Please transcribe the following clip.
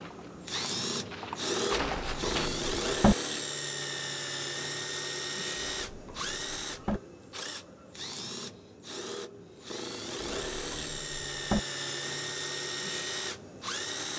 (no speech)